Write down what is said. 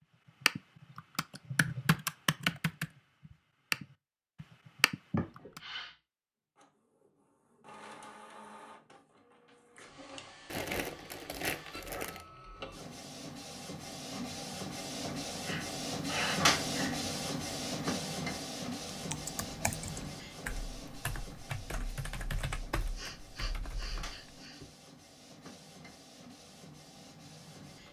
(no speech)